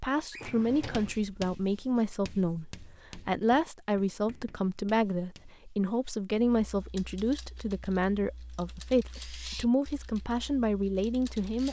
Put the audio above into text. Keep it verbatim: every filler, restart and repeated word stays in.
passed through many countries without making myself known. At last I resolved to come to Baghdad, in hopes of getting myself introduced to the commander of the faithful, to move his compassion by relating to him